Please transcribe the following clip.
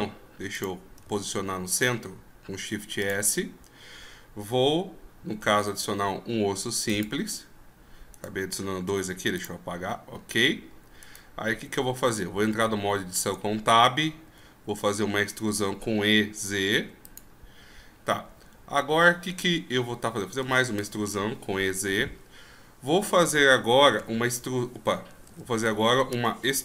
Deixa eu posicionar no centro com Shift S. Vou, no caso, adicionar um osso simples. Acabei adicionando 2 aqui, deixa eu apagar, ok. Aí o que eu vou fazer? Eu vou entrar no modo edição com Tab. Vou fazer uma extrusão com EZ. Tá. Agora, o que eu vou estar fazendo? Vou fazer mais uma extrusão com EZ. Vou fazer agora uma